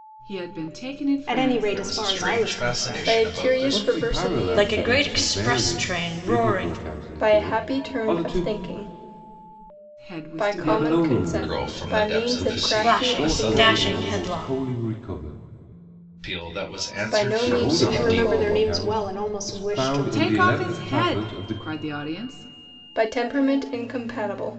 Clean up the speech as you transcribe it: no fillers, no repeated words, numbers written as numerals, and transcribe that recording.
He had been taken in. At any rate, as far as I was concerned. By a curious perversity. Like a great express train roaring. By a happy turn of thinking. By common consent. By means of crafty dashing headlong. Peel that was answered. By no means did he remember their names well and almost wished to take off his head, cried the audience. By temperament incompatible.